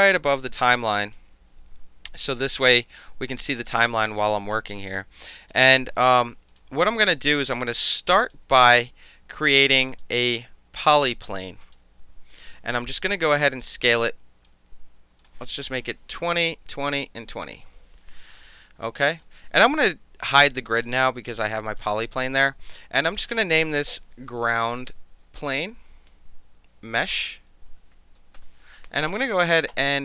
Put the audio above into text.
right above the timeline. So this way we can see the timeline while I'm working here. And what I'm going to do is I'm going to start by creating a polyplane. And I'm just going to go ahead and scale it. Let's just make it 20, 20, and 20. Okay? And I'm going to hide the grid now because I have my polyplane there. And I'm just going to name this ground plane mesh. And I'm going to go ahead and